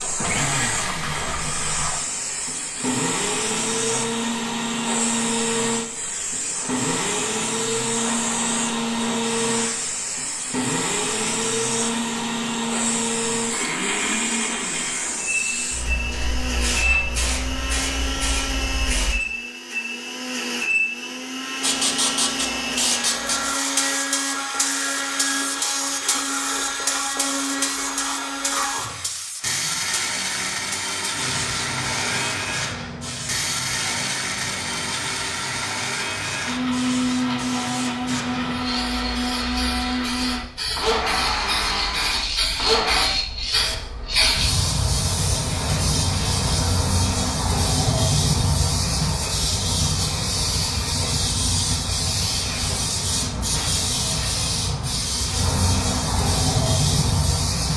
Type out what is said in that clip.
(no speech)